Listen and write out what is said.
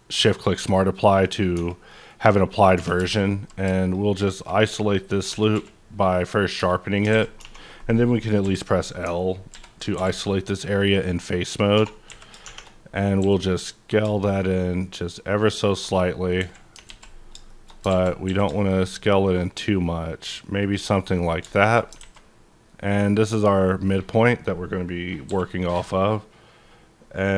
shift-click Smart Apply to have an applied version, and we'll just isolate this loop by first sharpening it, and then we can at least press L to isolate this area in face mode, and we'll just scale that in just ever so slightly, but we don't want to scale it in too much, maybe something like that. And this is our midpoint that we're going to be working off of. And